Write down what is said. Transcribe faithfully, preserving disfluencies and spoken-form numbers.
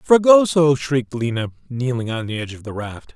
Fragoso, shrieked Lena, kneeling on the edge of the raft.